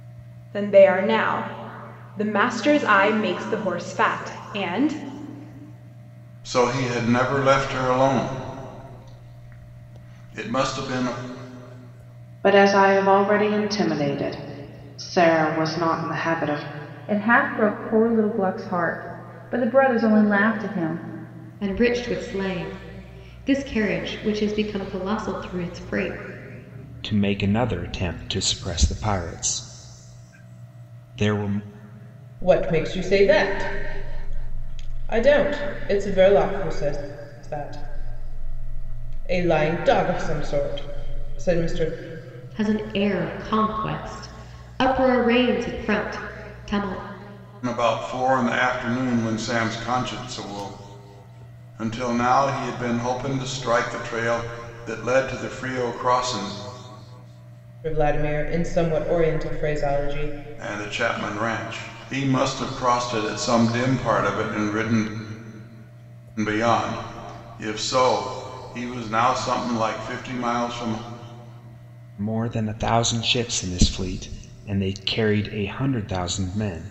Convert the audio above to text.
than they are now. The master's eye makes the horse fat, and... So he had never left her alone. It must have been But as I have already intimated, Sarah was not in the habit of... It half broke poor little Gluck's heart, but the brothers only laughed at him. Enriched with slaying. This carriage, which has become colossal through its freight. To make another attempt to suppress the pirates. There were... What makes you say that? I don't. It's Verloc who says that. A lying dog of some sort, said Mr. Has an air of conquest. Uproar reigns in front. Tumult. About 4 in the afternoon when Sam's conscience awoke. Until now he had been hoping to strike the trail that led to the Frio crossing. For Vladimir, in somewhat oriental phraseology. And the Chapman Ranch. He must have crossed it at some dim part of it and ridden beyond. If so, he was now something like 50 miles from... More than 1,000 ships in this fleet, and they carried 100,000 men.